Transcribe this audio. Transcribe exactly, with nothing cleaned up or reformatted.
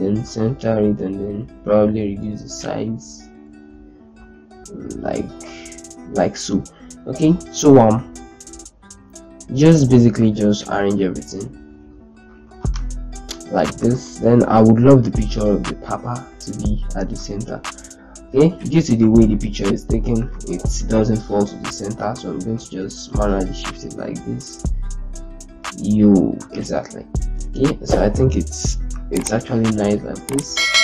then center it, and then probably reduce the size like like so. Okay, so um just basically just arrange everything like this. Then I would love the picture of the papa to be at the center. Okay, due to the way the picture is taken, it doesn't fall to the center, so I'm going to just manually shift it like this. You exactly. Okay, so I think it's it's actually nice like this.